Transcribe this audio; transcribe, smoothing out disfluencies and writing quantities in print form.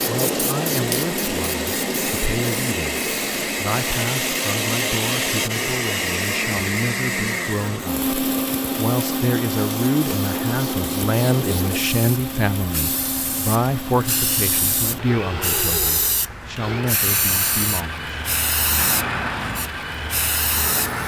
Well, I am worthwhile to pay a reading. Thy path from thy door to thy doorway shall never be grown up. Whilst there is a rood and a half of land in the Shandy family, thy fortifications, my dear Uncle Toby, shall never be demolished.